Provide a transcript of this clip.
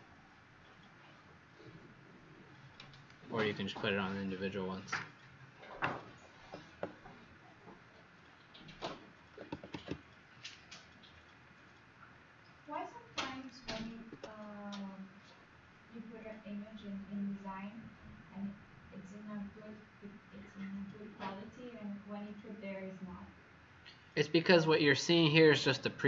Or you can just put it on individual ones. Why sometimes when you put an image in InDesign and it's in a good quality, and when you put there is not? It's because what you're seeing here is just a